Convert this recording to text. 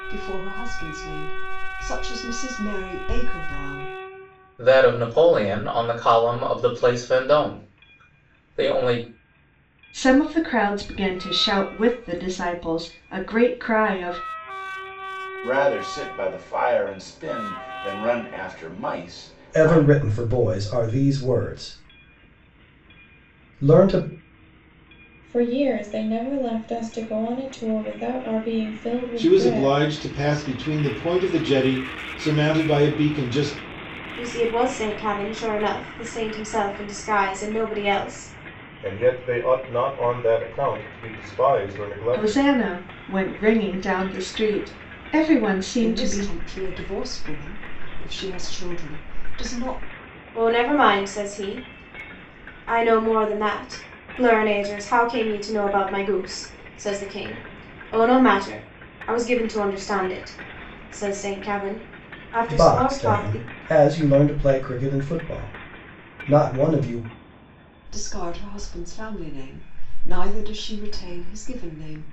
before her husband's name, such as Mrs. Mary Baker Brown. That of Napoleon on the column of the Place Vendôme. Some of the crowds began to shout with the disciples a great cry of, "Rather sit by the fire and spin than run after mice." Ever written for boys are these words. Learn to... For years they never left us to go on a tour without our being filled with She was bread. Obliged to pass between the point of the jetty, surmounted by a beacon just... You see, it was St. Kavin, sure enough, the saint himself in disguise, and nobody else. And yet they ought not on that account to be despised or neglected. Hosanna went ringing down the street. Everyone seemed to be... In this country, a divorced woman, if she has children, does not... Oh, never mind, says he. I know more than that. Learnagers, how came ye to know about my goose? Says the king. Oh, no matter. I was given to understand it, says St. Kavin. After as you learn to play cricket and football. Not one of you discard her husband's family name, neither does she retain his given name.